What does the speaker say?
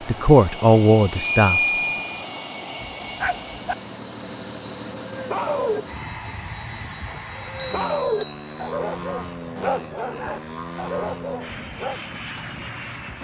The court all wore the staff.